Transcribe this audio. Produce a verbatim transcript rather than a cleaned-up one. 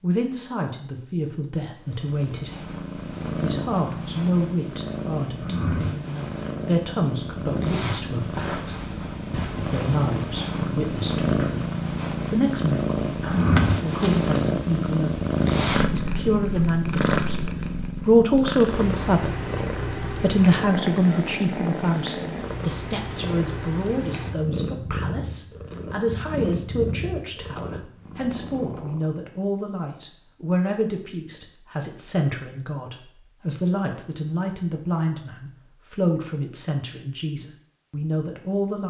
Within sight of the fearful death that awaited him, his heart was no whit ardent, even their tongues could not witness to a fact, their lives could witness to a truth. The next miracle, recorded by Saint Nicholas, is the cure of the man leprosy, brought also upon the Sabbath, that in the house of one of the chief of the Pharisees. The steps were as broad as those of a palace, and as high as to a church tower. Henceforth we know that all the light, wherever diffused, has its centre in God, as the light that enlightened the blind man flowed from its centre in Jesus. We know that all the light